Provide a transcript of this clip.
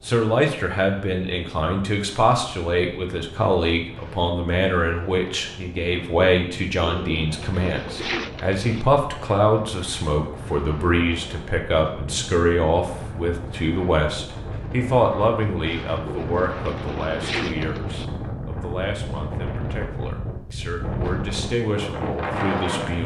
Sir Leicester had been inclined to expostulate with his colleague upon the manner in which he gave way to John Dene's commands. As he puffed clouds of smoke for the breeze to pick up and scurry off with to the west, he thought lovingly of the work of the last 2 years, of the last month in particular. Sir, were distinguishable through this beauty.